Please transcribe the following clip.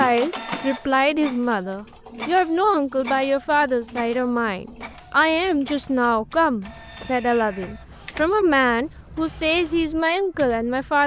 child, replied his mother. You have no uncle by your father's side or mine. I am just now come, said Aladdin, from a man who says he is my uncle and my father.